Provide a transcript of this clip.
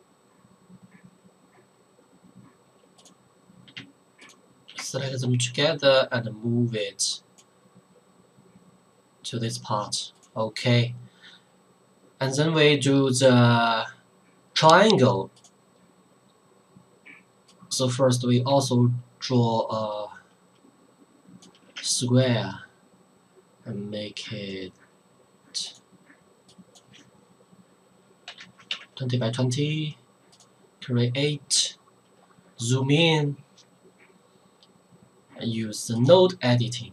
Select them together and move it to this part. Okay. And then we do the triangle. So first we also draw a square and make it 20 by 20. Create, zoom in, and use the node editing.